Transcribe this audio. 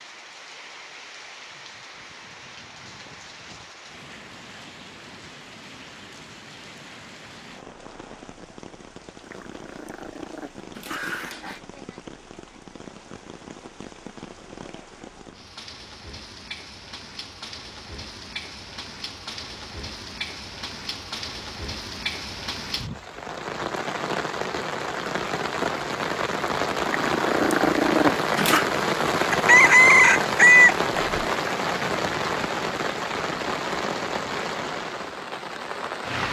(no speech)